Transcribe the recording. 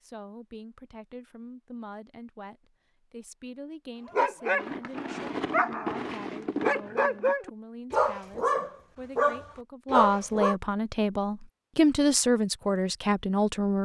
So, being protected from the mud and wet, they speedily gained the city, and in a short time were all gathered in the lower room of Tourmaline's palace, where the great book of laws lay upon a table. "Take him to the servants' quarters, Captain Ultramarine,"